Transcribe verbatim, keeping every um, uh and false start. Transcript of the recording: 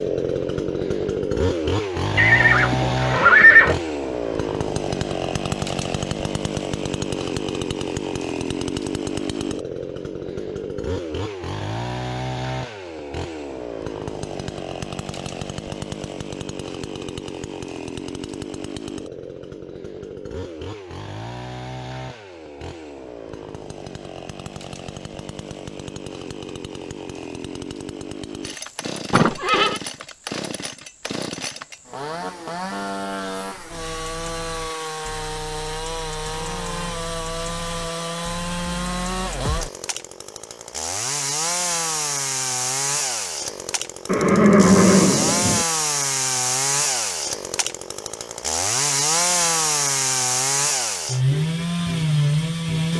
(no speech)